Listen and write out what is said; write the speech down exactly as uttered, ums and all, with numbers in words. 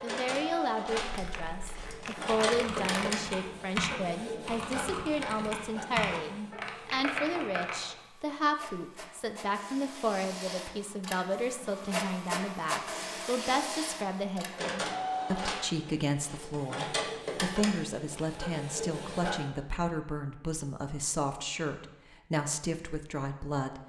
The very elaborate headdress, the folded diamond-shaped French hood, has disappeared almost entirely. And for the rich, the half hoop, set back from the forehead with a piece of velvet or silk to hang down the back, will best describe the headgear. Left cheek against the floor, the fingers of his left hand still clutching the powder-burned bosom of his soft shirt, now stiffed with dried blood,